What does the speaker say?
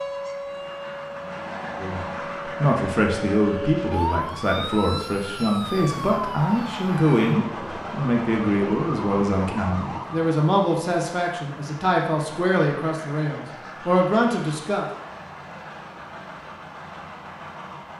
Not refresh the old people who like to sight of Flora's fresh young face, but I shall go in and make the agreeable as well as I can. There was a mumble of satisfaction as the tie fell squarely across the rails, or a grunt of disgust.